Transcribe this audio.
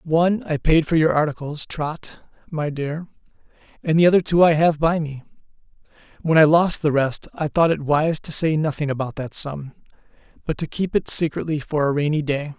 One, I paid for your articles, Trot, my dear, and the other 2 I have by me. When I lost the rest, I thought it wise to say nothing about that sum, but to keep it secretly for a rainy day.